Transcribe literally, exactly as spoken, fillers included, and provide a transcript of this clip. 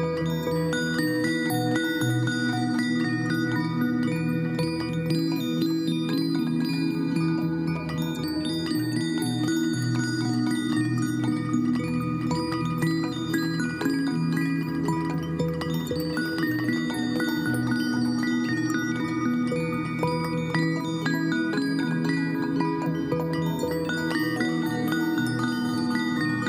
(no speech)